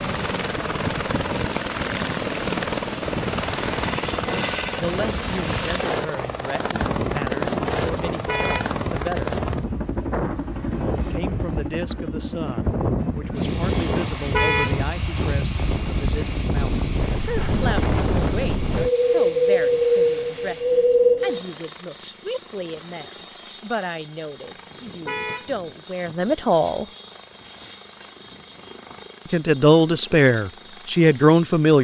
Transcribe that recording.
The less you resent her threats, manners, or anything else, the better. It came from the disk of the sun, which was partly visible over the icy crest of the distant mountain. Those clouds on your waist are so very pretty and dressy, and you would look sweetly in them. But I notice you don't wear them at all. In dull despair, she had grown familiar